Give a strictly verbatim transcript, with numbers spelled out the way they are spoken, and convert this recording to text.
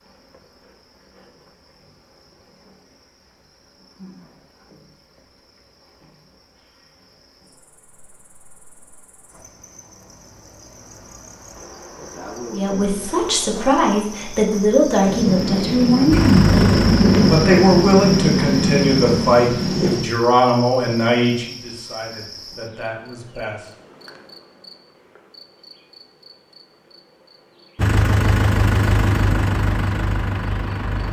Yeah, with such surprise that the little darky looked at her wonderingly. But they were willing to continue the fight if Geronimo and Naichi decided that that was best.